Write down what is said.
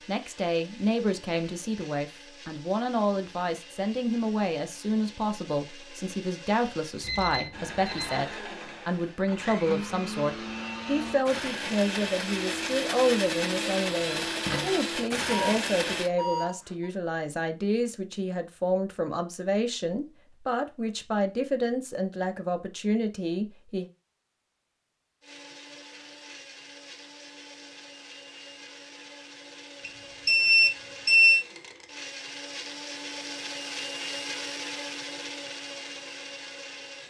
Next day, neighbours came to see the waif, and one and all advised sending him away as soon as possible, since he was doubtless a spy, as Becky said, and would bring trouble of some sort. He felt with pleasure that he was still older than his own age. It pleased him also to be able thus to utilize ideas which he had formed from observation, but which by diffidence and lack of opportunity he